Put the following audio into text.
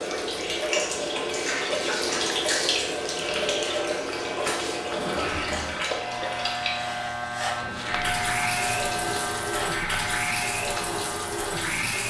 (no speech)